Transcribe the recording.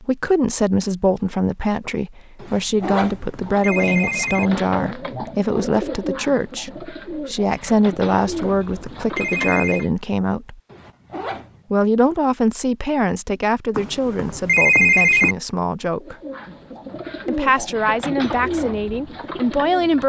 "We couldn't," said Mrs. Bolton from the pantry, where she had gone to put the bread away in its stone jar, "if it was left to the church." She accented the last word with the click of the jar lid, and came out. "Well, you don't often see parents take after their children," said Bolton, venturing a small joke. "And pasteurizing and vaccinating and boiling and